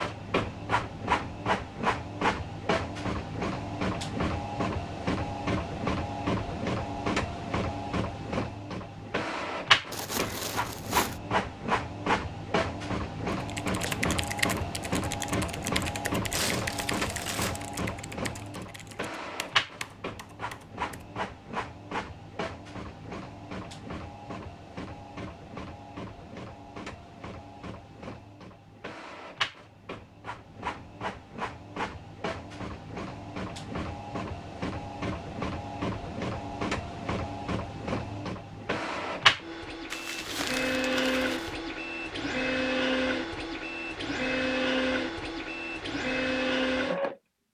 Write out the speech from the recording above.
(no speech)